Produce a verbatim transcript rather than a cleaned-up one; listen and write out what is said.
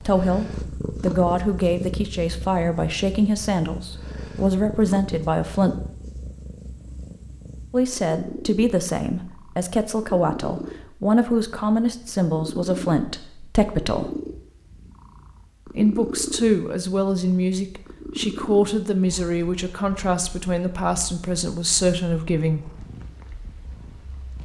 Tohil, the god who gave the Quiches fire by shaking his sandals, was represented by a flint said to be the same as Quetzalcoatl, one of whose commonest symbols was a flint, Tecpatl. In books too, as well as in music, she courted the misery which a contrast between the past and present was certain of giving.